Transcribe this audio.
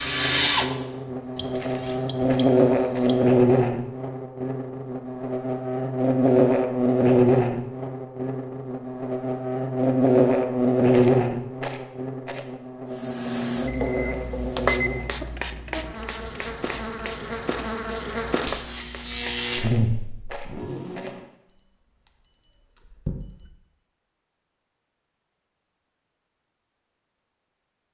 (no speech)